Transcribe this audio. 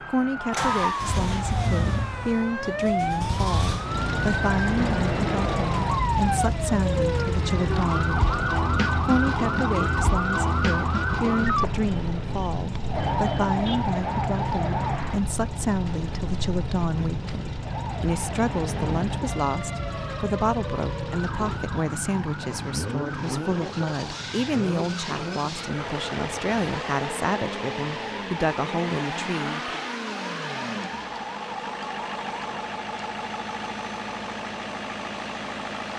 Corny kept awake as long as he could, fearing to dream and fall, but finally night he got home, and slept soundly till the chill of dawn. Corny kept awake as long as he could, fearing to dream and fall, but by and by he dropped in, and slept soundly till the chill of dawn waked him. In his struggles the lunch was lost, for the bottle broke, and the pocket where the sandwiches were stored was full of mud. Even the old chap lost in the bush in Australia had a savage with him, who dug a hole in the tree.